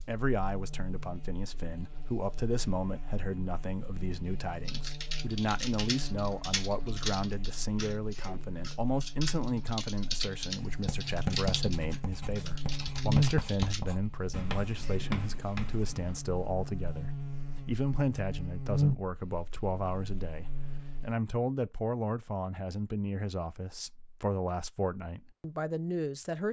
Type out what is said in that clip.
Every eye was turned upon Phineas Finn, who up to this moment had heard nothing of these new tidings, who did not in the least know on what was grounded the singularly confident, almost insolently confident assertion which Mr. Chaffanbrass had made in his favour. While Mr. Finn has been in prison, legislation has come to a standstill altogether. Even Plantagenet doesn't work above 12 hours a day, and I'm told that poor Lord Fawn hasn't been near his office for the last fortnight. By the news that her